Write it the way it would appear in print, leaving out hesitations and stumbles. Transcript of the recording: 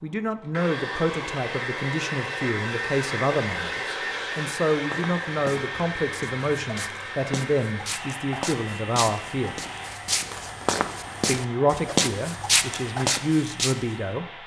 We do not know the prototype of the condition of fear in the case of other minds, and so we do not know the complex of emotions that in them is the equivalent of our fear. The neurotic fear, which is misused libido,